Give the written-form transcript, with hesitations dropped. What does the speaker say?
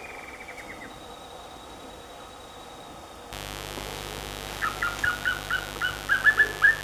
(no speech)